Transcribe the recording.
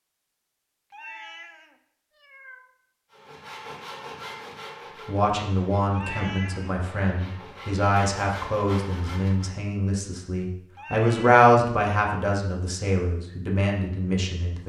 Watching the wan countenance of my friend, his eyes half closed and his limbs hanging listlessly, I was roused by half a dozen of the sailors who demanded admission into